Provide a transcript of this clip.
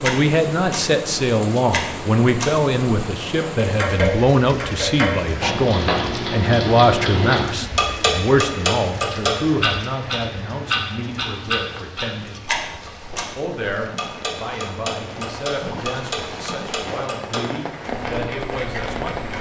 But we had not set sail long, when we fell in with a ship that had been blown out to sea by a storm, and had lost her mast, and worse than all, her crew had not got an ounce of meat or bread for 10 days. Oh there, by and by, he set up a dance with such wild glee, that it was as much